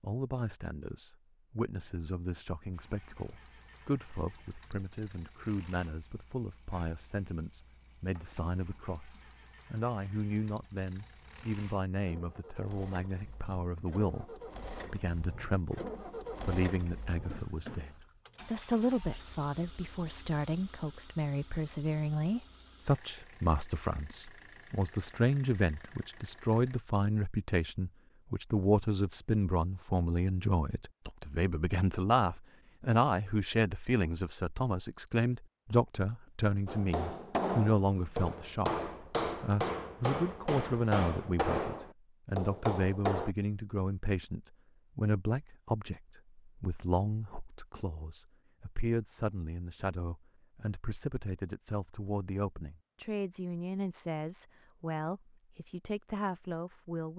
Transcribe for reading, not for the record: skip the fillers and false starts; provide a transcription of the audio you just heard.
All the bystanders, witnesses of this shocking spectacle, good folk with primitive and crude manners but full of pious sentiments, made the sign of the cross, and I, who knew not then, even by name, of the terrible magnetic power of the will, began to tremble, believing that Agatha was dead. "Just a little bit, Father, before starting," coaxed Mary perseveringly. Such, Master Frantz, was the strange event which destroyed the fine reputation which the waters of Spinbronn formerly enjoyed. Dr. Weber began to laugh, and I, who shared the feelings of Sir Thomas, exclaimed, "Doctor," turning to me, who no longer felt the shock, asked, "Was a good quarter of an hour that we waited?" And Dr. Weber was beginning to grow impatient, when a black object, with long hooked claws, appeared suddenly in the shadow, and precipitated itself toward the opening. "Trades Union, and says, 'Well, if you take the half loaf, we'll